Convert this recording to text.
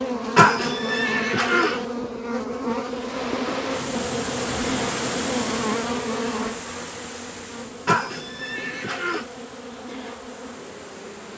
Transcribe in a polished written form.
(no speech)